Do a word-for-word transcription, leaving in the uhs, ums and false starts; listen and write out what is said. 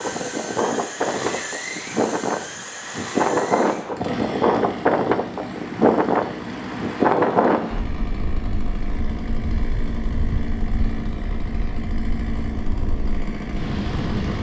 (no speech)